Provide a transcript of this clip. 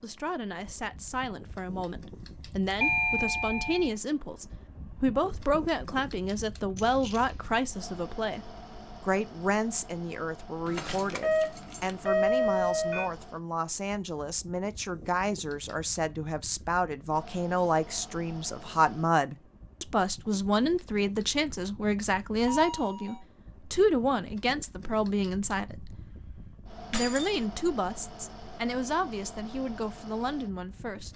Lestrade and I sat silent for a moment, and then, with a spontaneous impulse, we both broke out clapping as at the well-wrought crisis of a play. Great rents in the earth were reported, and for many miles north from Los Angeles, miniature geysers are said to have spouted volcano-like streams of hot mud. This bust was 1 in 3 the chances were exactly as I told you, 2 to 1 against the pearl being inside it. There remained 2 busts, and it was obvious that he would go for the London one first.